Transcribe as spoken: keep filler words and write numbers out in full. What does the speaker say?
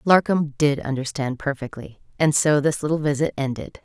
Larkham did understand perfectly, and so this little visit ended.